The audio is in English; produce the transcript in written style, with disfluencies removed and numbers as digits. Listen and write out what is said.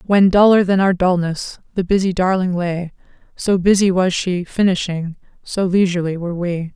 When duller than our dullness, the busy darling lay, so busy was she, finishing, so leisurely were we.